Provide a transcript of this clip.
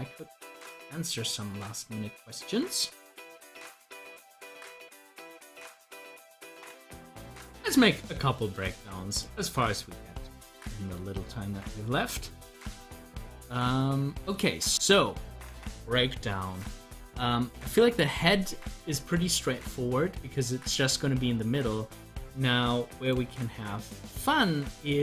I could answer some last-minute questions. Let's make a couple breakdowns as far as we get in the little time that we've left. Okay, so breakdown. I feel like the head is pretty straightforward because it's just going to be in the middle. Now, where we can have fun is